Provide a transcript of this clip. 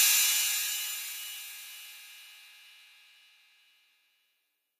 (no speech)